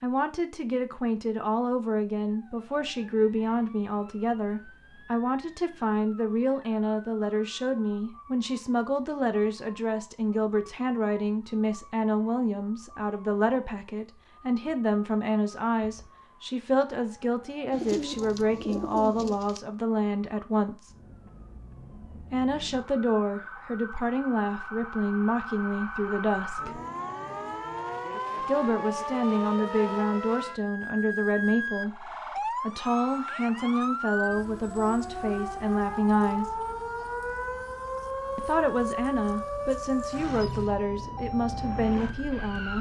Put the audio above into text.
I wanted to get acquainted all over again before she grew beyond me altogether. I wanted to find the real Anna the letters showed me, when she smuggled the letters addressed in Gilbert's handwriting to Miss Anna Williams out of the letter packet and hid them from Anna's eyes. She felt as guilty as if she were breaking all the laws of the land at once. Anna shut the door, her departing laugh rippling mockingly through the dusk. Gilbert was standing on the big round doorstone under the red maple, a tall, handsome young fellow with a bronzed face and laughing eyes. I thought it was Anna, but since you wrote the letters, it must have been with you, Alma.